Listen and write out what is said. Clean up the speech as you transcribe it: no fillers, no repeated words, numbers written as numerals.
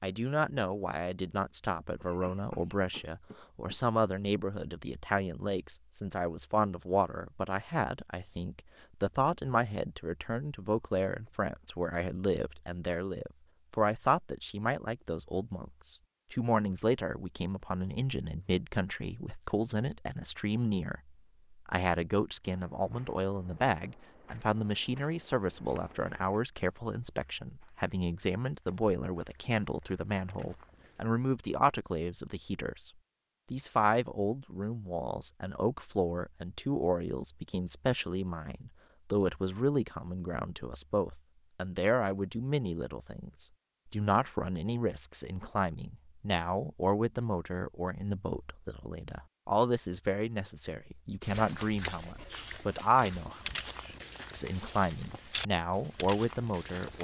I do not know why I did not stop at Verona or Brescia, or some other neighborhood of the Italian lakes, since I was fond of water, but I had, I think, the thought in my head to return to Vauclaire in France, where I had lived, and there live, for I thought that she might like those old monks. 2 mornings later we came upon an engine in mid-country, with coals in it and a stream near. I had a goat skin of almond oil in the bag, and found the machinery serviceable after an hour's careful inspection, having examined the boiler with a candle through the manhole, and removed the autoclaves of the heaters. These 5 old room walls, an oak floor, and 2 oriels became specially mine, though it was really common ground to us both, and there I would do many little things. Do not run any risks in climbing, now, or with the motor, or in the boat, little Leda. All this is very necessary. You cannot dream how much, but I know how much. In climbing, now, or with the motor,